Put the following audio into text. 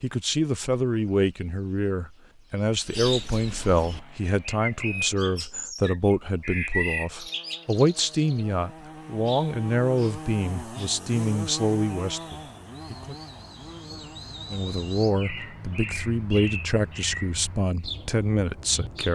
He could see the feathery wake in her rear, and as the aeroplane fell, he had time to observe that a boat had been put off. A white steam yacht, long and narrow of beam, was steaming slowly westward. And with a roar, the big 3-bladed tractor screw spun. 10 minutes, said Carol.